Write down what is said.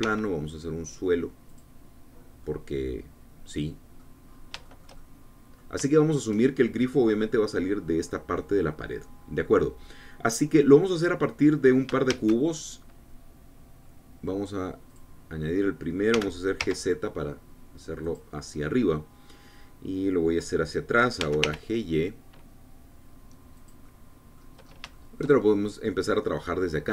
plano, vamos a hacer un suelo, porque sí. Así que vamos a asumir que el grifo obviamente va a salir de esta parte de la pared, ¿de acuerdo? Así que lo vamos a hacer a partir de un par de cubos. Vamos a añadir el primero, vamos a hacer GZ para hacerlo hacia arriba. Y lo voy a hacer hacia atrás, ahora GY. Ahorita lo podemos empezar a trabajar desde acá.